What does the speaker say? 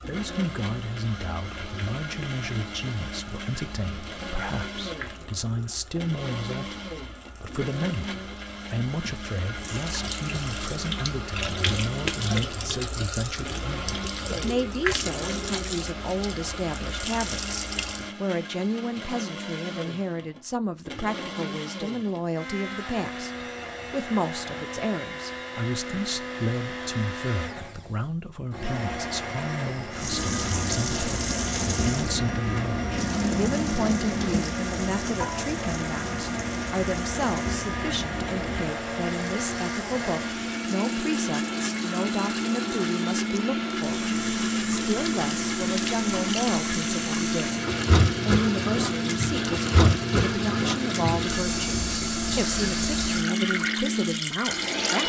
Those whom God has endowed with a larger measure of genius will entertain, perhaps, designs still more exalted. But for the many, I am much afraid, lest even the present undertaking be more than they can safely venture to aim. It may be so in countries of old established habits, where a genuine peasantry have inherited some of the practical wisdom and loyalty of the past, with most of its errors. I was thus led to infer that the ground of our opinions is far more trusting and exemplary than any simple lineage. Given point of view and the method of treatment announced are themselves sufficient to indicate that in this ethical book no precepts, no doctrine of duty must be looked for. Still less will a general moral principle be given. A universal receipt is put for the production of all the virtues. I have seen a picture of an inquisitive mouse, that